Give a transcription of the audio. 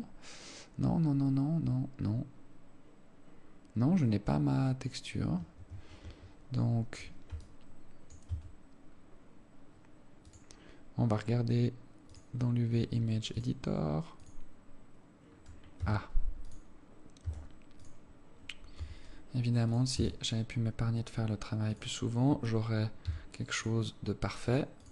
Non, non, non, non, non, non. Non, je n'ai pas ma texture. Donc, on va regarder dans l'UV Image Editor. Ah. Évidemment, si j'avais pu m'épargner de faire le travail plus souvent, j'aurais quelque chose de parfait.